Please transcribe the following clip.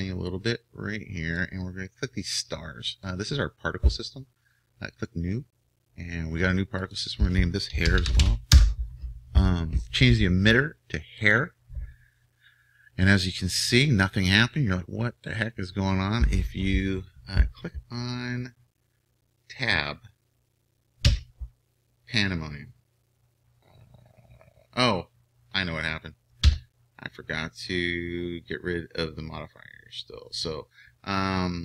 a little bit right here, and we're going to click these stars. This is our particle system. Click new, and we got a new particle system. We're going to name this hair as well. Change the emitter to hair, and as you can see, nothing happened. You're like, what the heck is going on? If you click on tab, pandemonium. Oh, I know what happened. I forgot to get rid of the modifier still. So